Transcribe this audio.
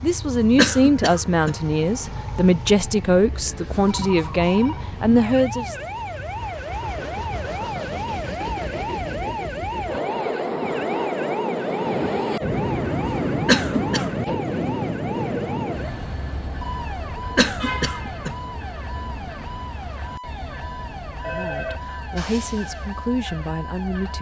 This was a new scene to us mountaineers, the majestic oaks, the quantity of game, and the herds of... or hasten its conclusion by an unremitting